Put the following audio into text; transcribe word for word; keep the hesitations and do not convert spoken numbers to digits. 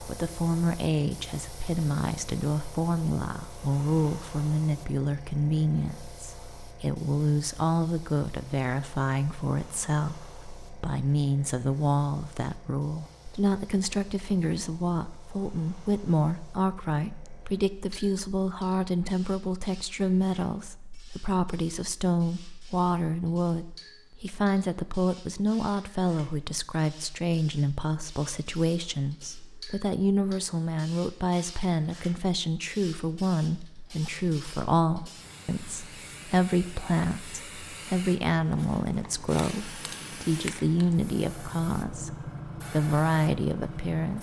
what the former age has epitomized into a formula or rule for manipular convenience. It will lose all the good of verifying for itself by means of the wall of that rule. Do not the constructive fingers of Watt, Fulton, Whitmore, Arkwright predict the fusible, hard, and temperable texture of metals, the properties of stone, water, and wood? He finds that the poet was no odd fellow who described strange and impossible situations, but that universal man wrote by his pen a confession true for one and true for all. Every plant, every animal in its growth teaches the unity of cause, the variety of appearance.